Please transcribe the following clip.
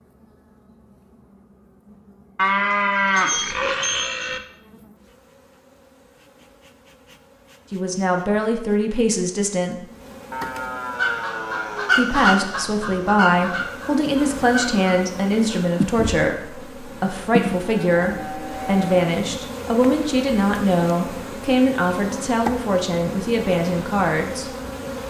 He was now barely 30 paces distant. He passed swiftly by, holding in his clenched hand an instrument of torture, a frightful figure, and vanished. A woman she did not know came and offered to tell her fortune with the abandoned cards.